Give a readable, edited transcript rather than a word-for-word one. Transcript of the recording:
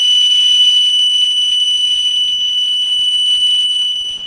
(no speech)